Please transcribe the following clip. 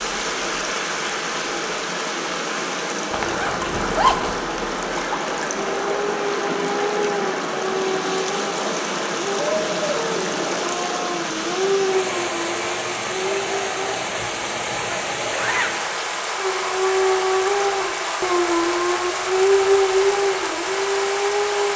(no speech)